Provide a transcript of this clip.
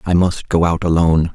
I must go out alone.